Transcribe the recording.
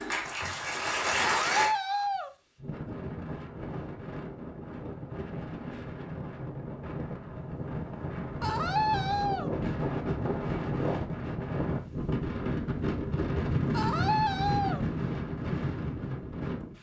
(no speech)